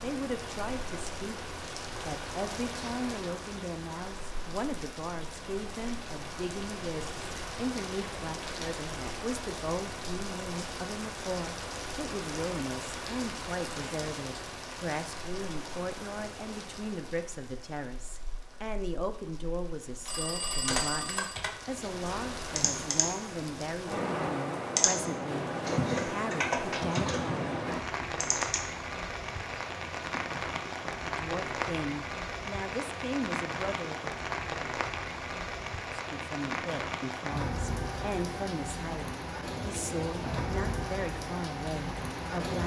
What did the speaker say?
They would have tried to speak, but every time they opened their mouths, one of the guards gave them a dig in the ribs. Underneath Black Turtlehead was the gold ring of a macaw. It was luminous and quite deserted. Grass grew in the courtyard and between the bricks of the terrace, and the oaken door was as soft and rotten as a log that has long been buried in the ground. Presently, the parrot picked out a carrot. Dwarf King. Now this king was a brother of the from the pit in forest, and from this height he saw, not very far away, a black